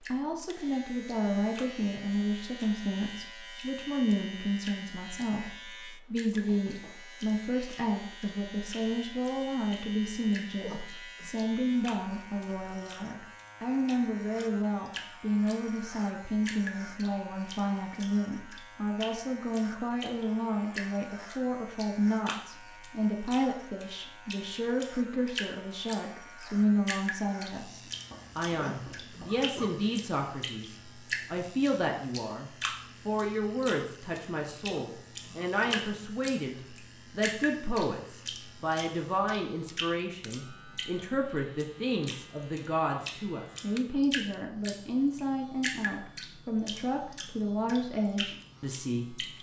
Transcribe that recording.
I also connected with that arrival here another circumstance which more nearly concerns myself, vis-a-vis my first act of what the sailors will allow to be seamanship, sanding down a royal yard. I remember very well being over the side painting in this way one fine afternoon, our vessel going quietly along at the rate of 4 or 5 knots, and a pilot fish, the sure precursor of a shark, swimming alongside of us. Ion. Yes, indeed, Socrates. I feel that you are, for your words touch my soul, and I am persuaded that good poets, by a divine inspiration, interpret the things of the gods to us. They painted her both inside and out, from the truck to the water's edge. The sea,